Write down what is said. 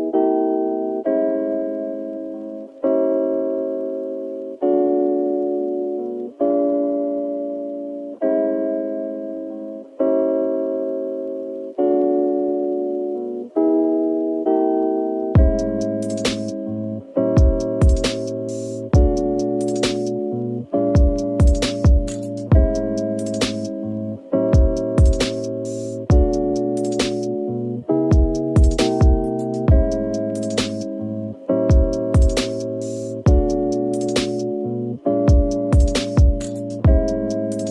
(no speech)